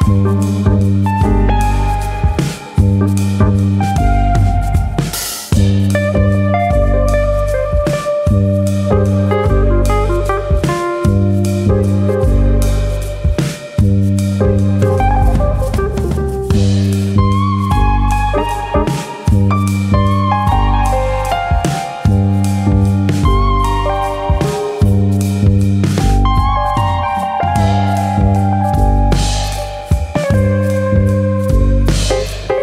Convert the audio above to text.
(no speech)